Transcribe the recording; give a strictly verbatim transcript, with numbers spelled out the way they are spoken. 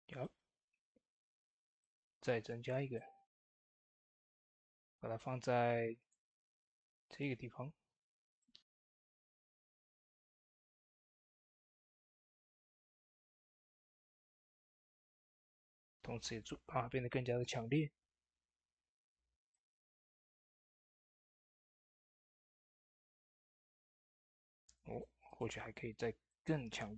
要再增加一个，把它放在这个地方。同时也把它变得更加的强烈。哦，或许还可以再更强。